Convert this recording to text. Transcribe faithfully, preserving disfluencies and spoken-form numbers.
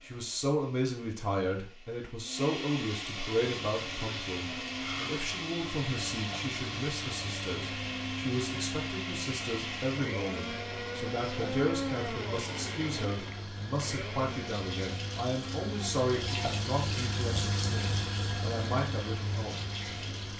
She was so amazingly tired, and it was so odious to parade about the pump room. And if she moved from her seat, she should miss the sisters. She was expecting her sisters every moment, so that when dearest Catherine must excuse her and must sit quietly down again. I am only sorry it had not been collection soon, and I might have written home.